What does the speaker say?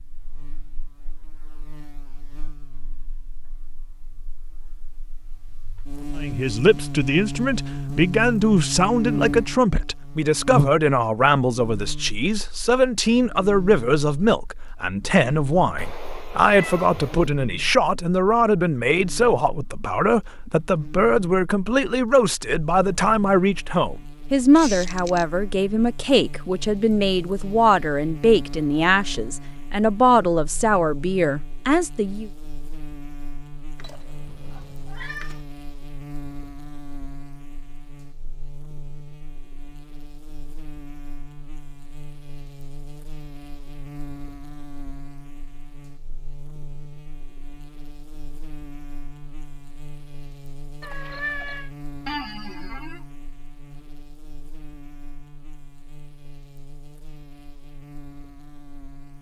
His lips to the instrument began to sound it like a trumpet. We discovered in our rambles over this cheese 17 other rivers of milk and 10 of wine. I had forgot to put in any shot, and the rod had been made so hot with the powder that the birds were completely roasted by the time I reached home. His mother, however, gave him a cake which had been made with water and baked in the ashes, and a bottle of sour beer. As the youth